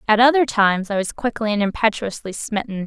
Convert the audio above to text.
At other times, I was quickly and impetuously smitten,